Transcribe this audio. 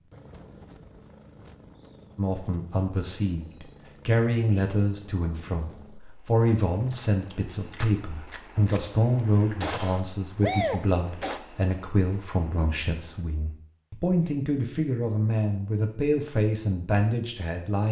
Often unperceived, carrying letters to and from, for Yvonne sent bits of paper, and Gaston wrote his answers with his blood and a quill from Blanchette's wing. Pointing to the figure of a man with a pale face and bandaged head lying